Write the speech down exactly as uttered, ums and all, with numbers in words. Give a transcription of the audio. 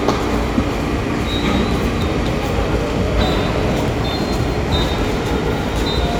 (no speech)